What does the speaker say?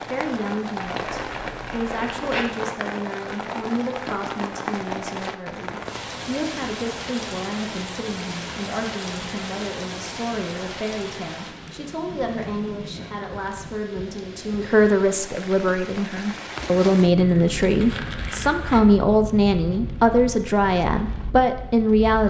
very young he looked, and his actual age was 39 when he looked about him 10 years younger at least. He had had a good sleep while I had been sitting here and arguing with him whether it was a story or a fairy tale. She told me that her anguish had at last spurred Linton to incur the risk of liberating her, the little maiden in the tree. Some call me Old Nanny, others a Dryad, but in reality